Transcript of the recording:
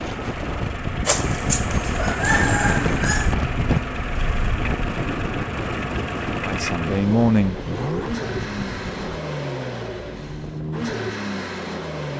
Sunday morning.